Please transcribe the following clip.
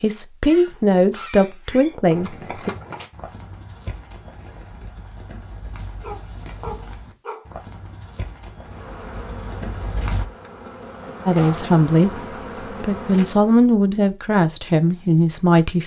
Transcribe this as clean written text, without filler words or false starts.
His pink nose stopped twinkling. That is humbly, but when Solomon would have grasped him in his mighty